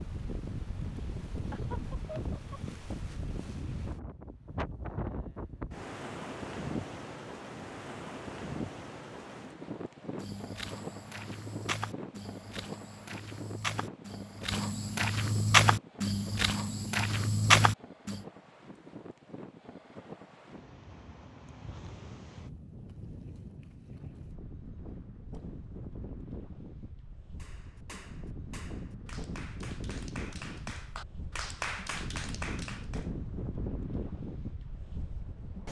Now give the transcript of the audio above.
(no speech)